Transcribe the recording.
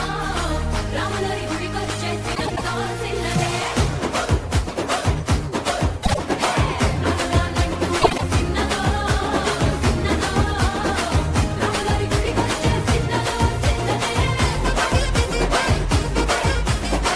(no speech)